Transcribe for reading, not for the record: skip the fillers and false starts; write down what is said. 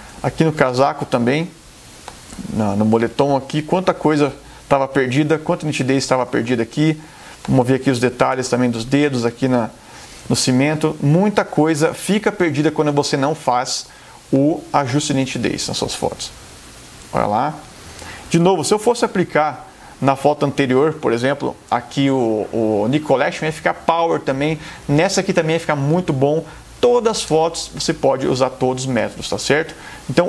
Aqui no casaco também, no moletom aqui, quanta coisa estava perdida, quanta nitidez estava perdida aqui. Vamos ver aqui os detalhes também dos dedos aqui no cimento. Muita coisa fica perdida quando você não faz o ajuste de nitidez nas suas fotos. Olha lá. De novo, se eu fosse aplicar na foto anterior, por exemplo, aqui o Nik Collection, ia ficar power também. Nessa aqui também ia ficar muito bom. Todas as fotos você pode usar todos os métodos, tá certo? Então